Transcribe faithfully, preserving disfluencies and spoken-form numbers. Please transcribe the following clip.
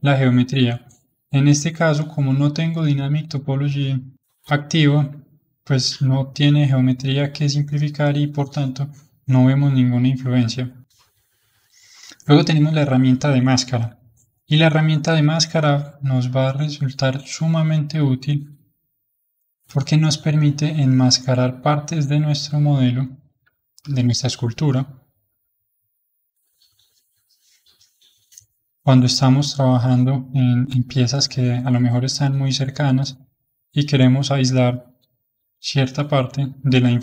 la geometría. En este caso, como no tengo Dynamic Topology activo, pues no tiene geometría que simplificar y por tanto no vemos ninguna influencia. Luego tenemos la herramienta de máscara. Y la herramienta de máscara nos va a resultar sumamente útil porque nos permite enmascarar partes de nuestro modelo, de nuestra escultura, cuando estamos trabajando en, en piezas que a lo mejor están muy cercanas y queremos aislar cierta parte de la información